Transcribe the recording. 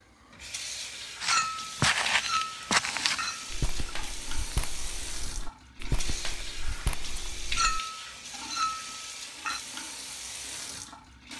(no speech)